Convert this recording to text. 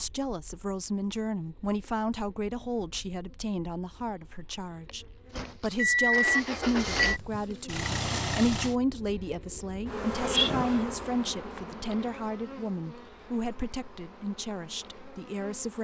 jealous of Rosamond Jernam when he found how great a hold she had obtained on the heart of her charge; but his jealousy was mingled with gratitude, and he joined Lady Eversleigh in testifying his friendship for the tender hearted woman who had protected and cherished the heiress of